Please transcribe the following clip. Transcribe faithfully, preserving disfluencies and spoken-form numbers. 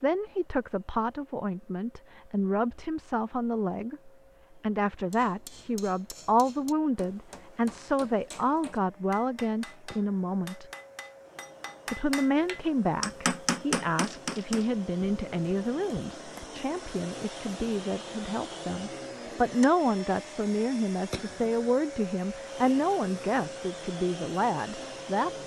Then he took the pot of ointment and rubbed himself on the leg, and after that he rubbed all the wounded, and so they all got well again in a moment. But when the man came back, he asked if he had been into any of the rooms. Champion it could be that had helped them, but no one got so near him as to say a word to him, and no one guessed it could be the lad. That